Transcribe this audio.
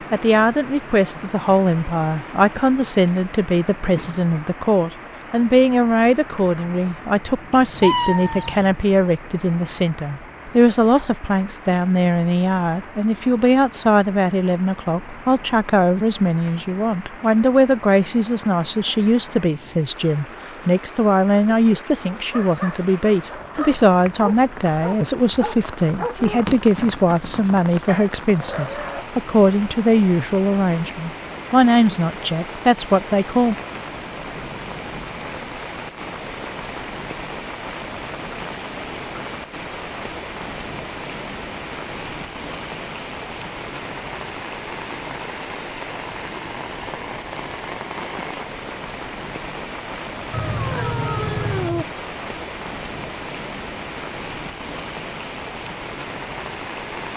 At the ardent request of the whole empire, I condescended to be the President of the Court, and being arrayed accordingly, I took my seat beneath a canopy erected in the centre. There is a lot of planks down there in the yard, and if you'll be outside about 11 o'clock I'll chuck over as many as you want." "Wonder whether Grace is as nice as she used to be," says Jim. "Next to Aileen I used to think she wasn't to be beat. And besides, on that day, as it was the 15th, he had to give his wife some money for her expenses, according to their usual arrangement. My name's not Jack, that's what they call me."